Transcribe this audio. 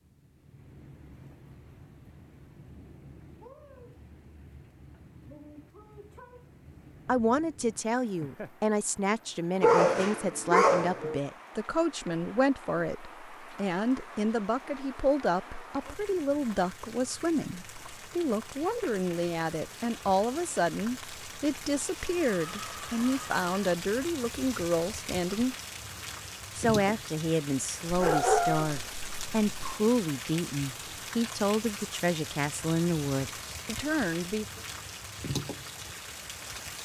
I wanted to tell you, and I snatched a minute when things had slackened up a bit. The coachman went for it, and in the bucket he pulled up, a pretty little duck was swimming. He looked wonderingly at it, and all of a sudden, it disappeared, and he found a dirty-looking girl standing. So after he had been slowly starved and cruelly beaten, he told of the treasure castle in the wood. He turned